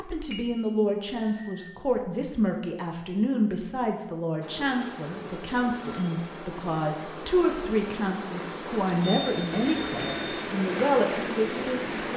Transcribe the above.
happened to be in the Lord Chancellor's court this murky afternoon, besides the Lord Chancellor, the counsel in the cause, 2 or 3 counsel who are never in any cause, and the relics who are supposed to